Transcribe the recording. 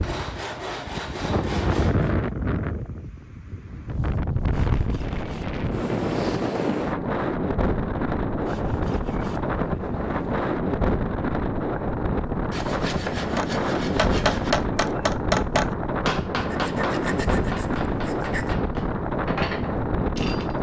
(no speech)